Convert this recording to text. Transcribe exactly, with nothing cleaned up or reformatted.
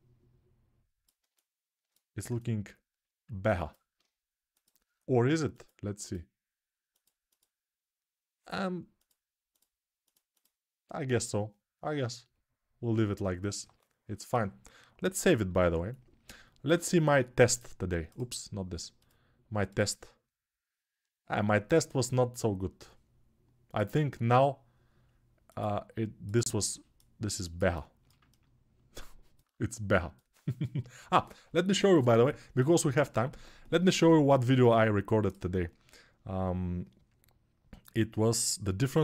It's looking better. Or is it? Let's see. Um, I guess so. I guess we'll leave it like this. It's fine. Let's save it, by the way. Let's see my test today. Oops, not this. My test. Uh, my test was not so good. I think now uh, it this was this is better. It's better. ah, let me show you, by the way, because we have time. Let me show you what video I recorded today. Um, it was the difference